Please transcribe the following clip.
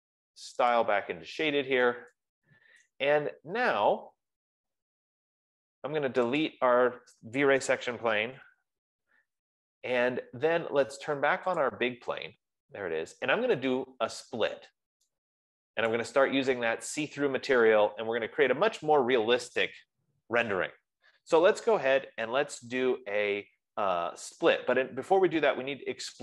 style back into shaded here. And now I'm going to delete our V-Ray section plane. And then let's turn back on our big plane. There it is. And I'm going to do a split. And I'm going to start using that see-through material, and we're going to create a much more realistic rendering. So let's go ahead and let's do a split. But before we do that, we need to explode